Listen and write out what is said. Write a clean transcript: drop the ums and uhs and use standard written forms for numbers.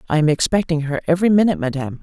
I am expecting her every minute, madame.